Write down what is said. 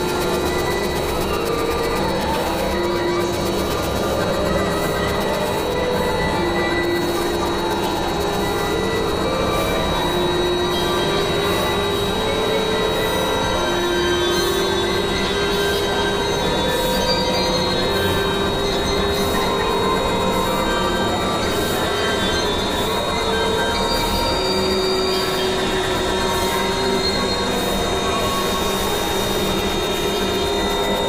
(no speech)